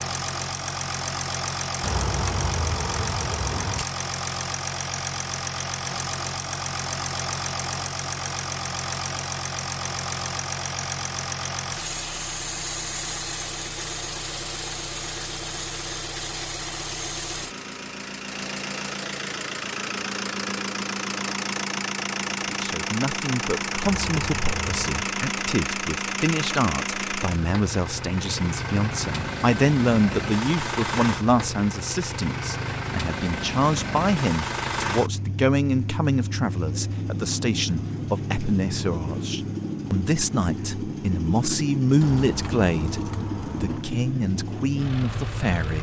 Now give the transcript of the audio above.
Nothing but consummate hypocrisy, acted with finished art by Mademoiselle Stangerson's fiancé. I then learned that the youth was one of Larsan's assistants and had been charged by him to watch the going and coming of travellers at the station of Epinay-sur-Orge. On this night, in a mossy, moonlit glade, the king and queen of the fairies